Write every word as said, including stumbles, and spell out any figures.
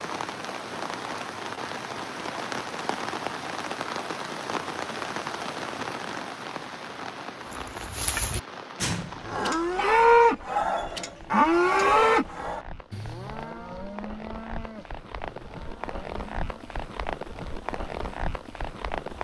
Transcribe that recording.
(no speech)